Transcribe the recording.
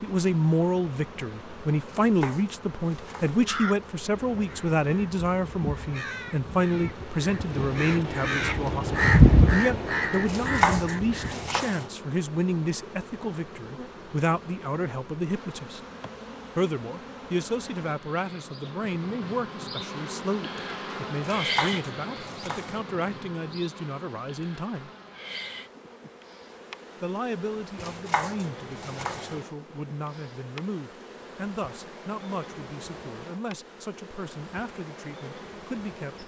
It was a moral victory when he finally reached the point at which he went for several weeks without any desire for morphine, and finally presented the remaining tablets to a hospital. And yet there would not have been the least chance for his winning this ethical victory without the outer help of the hypnotist. Furthermore, the associative apparatus of the brain may work especially slowly. It may thus bring it about that the counteracting ideas do not arise in time. The liability of the brain to become antisocial would not have been removed, and thus not much would be secured unless such a person after the treatment could be kept